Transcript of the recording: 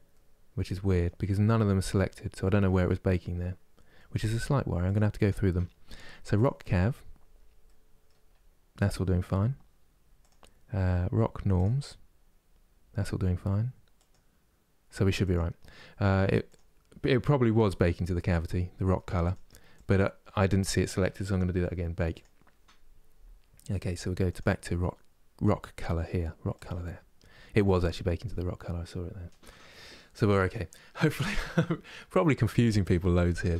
which is weird because none of them are selected, so I don't know where it was baking there, which is a slight worry. I'm going to have to go through them. So rock cav, that's all doing fine. Rock norms, that's all doing fine. So we should be right. It probably was baking to the cavity, the rock color, but I didn't see it selected, so I'm going to do that again, bake. Okay, so we'll go back to rock color here, rock color there. It was actually baking to the rock color, I saw it there. So we're okay. Hopefully, probably confusing people loads here.